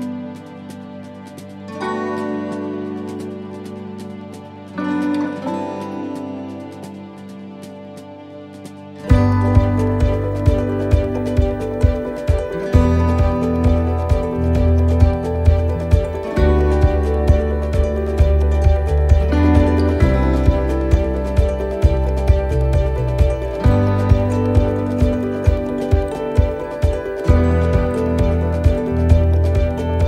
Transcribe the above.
(no speech)